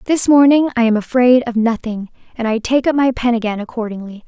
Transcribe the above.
This morning I am afraid of nothing, and I take up my pen again accordingly.